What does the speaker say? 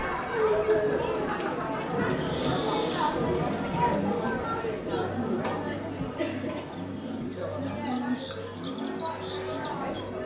(no speech)